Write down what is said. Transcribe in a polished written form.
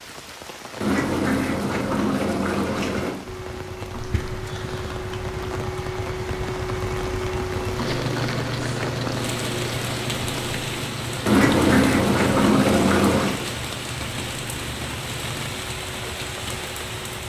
(no speech)